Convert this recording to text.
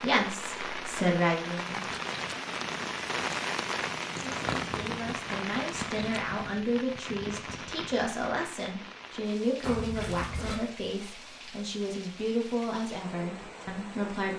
Yes, said Raggedy Ann. Gave us a nice dinner out under the trees to teach us a lesson. She had a new coating of wax on her face, and she was as beautiful as ever, replied